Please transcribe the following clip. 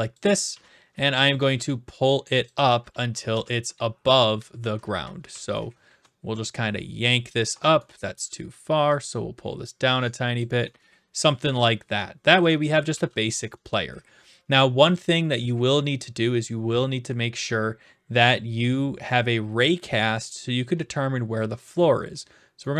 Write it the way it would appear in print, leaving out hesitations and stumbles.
like this, and I'm going to pull it up until it's above the ground. So we'll just kind of yank this up. That's too far, so we'll pull this down a tiny bit, something like that. That way we have just a basic player. Now, one thing that you will need to do is you will need to make sure that you have a raycast so you can determine where the floor is. So we're